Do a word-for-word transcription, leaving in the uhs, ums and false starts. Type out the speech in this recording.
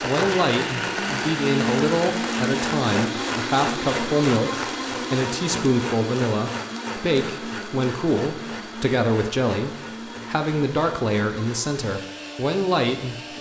One light, beat in a little at a time, a half cupful milk, and a teaspoonful vanilla. Bake, when cool, together with jelly, having the dark layer in the center. When light,